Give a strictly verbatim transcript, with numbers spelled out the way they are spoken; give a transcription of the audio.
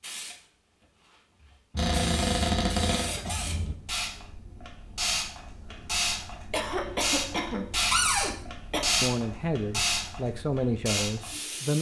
Worn and haggard, like so many shadows.